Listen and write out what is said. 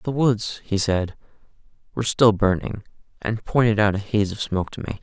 "The woods," he said, "were still burning, and pointed out a haze of smoke to me.